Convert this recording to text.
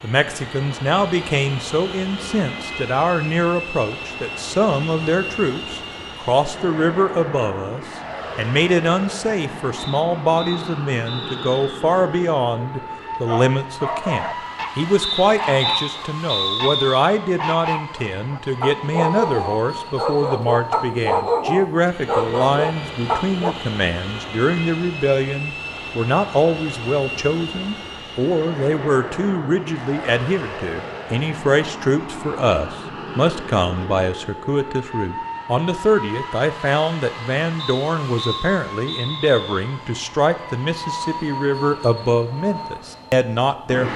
The Mexicans now became so incensed at our near approach that some of their troops crossed the river above us and made it unsafe for small bodies of men to go far beyond the limits of camp. He was quite anxious to know whether I did not intend to get me another horse before the march began. Geographical lines between the commands during the rebellion were not always well chosen, or they were too rigidly adhered to. Any fresh troops for us must come by a circuitous route. On the 30th, I found that Van Dorn was apparently endeavoring to strike the Mississippi River above Memphis. Had not their